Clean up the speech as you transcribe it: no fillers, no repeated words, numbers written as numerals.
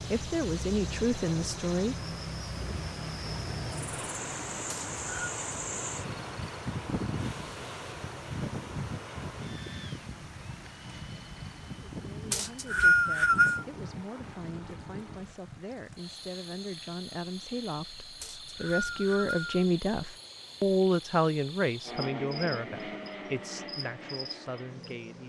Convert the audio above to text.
If there was any truth in the story, it was mortifying to find myself there instead of under John Adams' hayloft, the rescuer of Jamie Duff. Whole Italian race coming to America. Its natural southern gaiety.